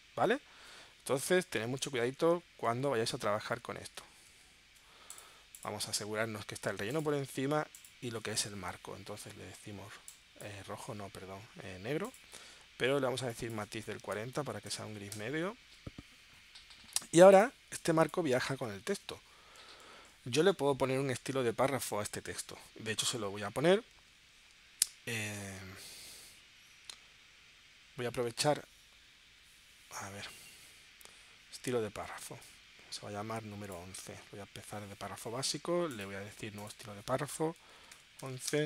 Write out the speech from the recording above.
¿vale? Entonces, tened mucho cuidadito cuando vayáis a trabajar con esto. Vamos a asegurarnos que está el relleno por encima y lo que es el marco. Entonces le decimos rojo, no, perdón, negro. Pero le vamos a decir matiz del 40 para que sea un gris medio. Y ahora este marco viaja con el texto. Yo le puedo poner un estilo de párrafo a este texto. De hecho, se lo voy a poner. Voy a aprovechar. A ver. Estilo de párrafo. Se va a llamar número 11. Voy a empezar de párrafo básico. Le voy a decir nuevo estilo de párrafo. 11.